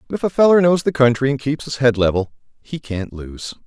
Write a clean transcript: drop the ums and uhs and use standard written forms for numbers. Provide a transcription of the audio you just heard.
If a feller knows the country and keeps his head level, he can't lose.